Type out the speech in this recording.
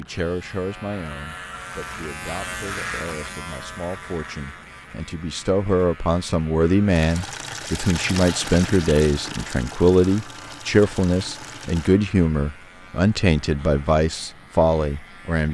cherish her as my own, but to adopt her the heiress of my small fortune, and to bestow her upon some worthy man with whom she might spend her days in tranquility, cheerfulness, and good humor, untainted by vice, folly, or ambition.